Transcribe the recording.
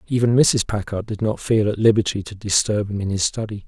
Even Mrs. Packard did not feel at liberty to disturb him in his study.